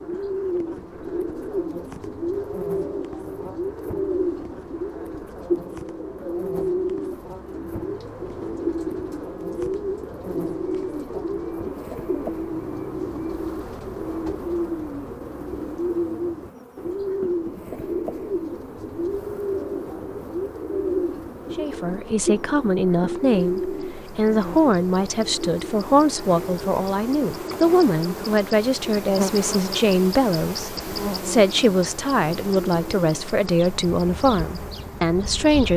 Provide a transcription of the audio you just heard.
Schaefer is a common enough name, and the horn might have stood for Hornswoggle for all I knew. The woman, who had registered as Mrs. Jane Bellows, said she was tired and would like to rest for a day or two on the farm, and strangers